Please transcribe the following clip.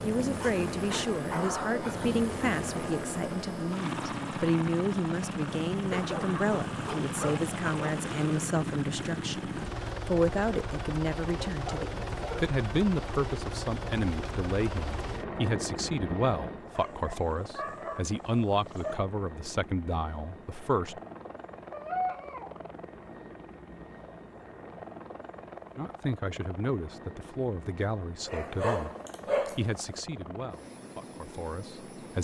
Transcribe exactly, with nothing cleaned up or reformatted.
He was afraid, to be sure, and his heart was beating fast with the excitement of the moment. But he knew he must regain the magic umbrella if he would save his comrades and himself from destruction. For without it, they could never return to the earth. If it had been the purpose of some enemy to delay him, he had succeeded well, thought Carthoris, as he unlocked the cover of the second dial, the first. I do not think I should have noticed that the floor of the gallery sloped at all. He had succeeded well, thought Carthoris,